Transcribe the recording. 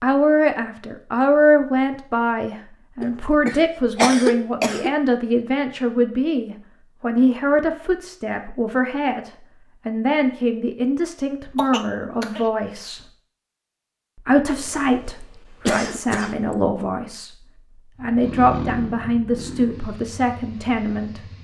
Hour after hour went by, and poor Dick was wondering what the end of the adventure would be, when he heard a footstep overhead, and then came the indistinct murmur of voice. "Out of sight!" cried Sam in a low voice, and they dropped down behind the stoop of the second tenement.